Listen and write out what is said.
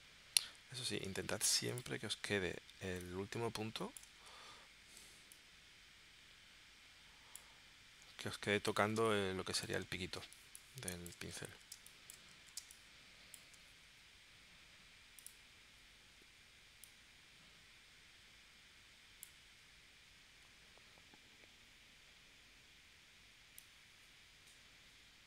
Eso sí, intentad siempre que os quede el último punto, que os quede tocando lo que sería el piquito del pincel.